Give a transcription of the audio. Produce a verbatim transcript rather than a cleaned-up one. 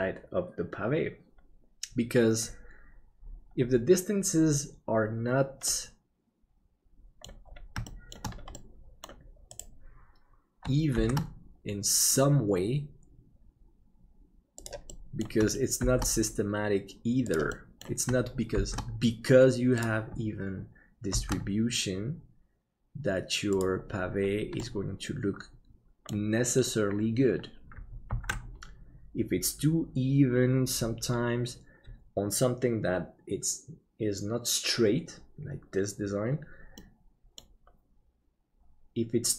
side of the pavé, because if the distances are not even in some way, because it's not systematic either, it's not because because you have even distribution that your pavé is going to look necessarily good. If it's too even sometimes on something that it's is not straight, like this design, if it's